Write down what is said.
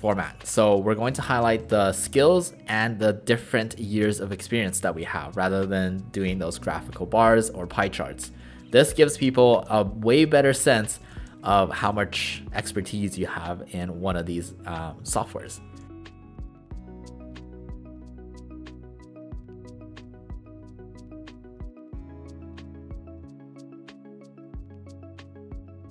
format. So we're going to highlight the skills and the different years of experience that we have rather than doing those graphical bars or pie charts. This gives people a way better sense of how much expertise you have in one of these softwares.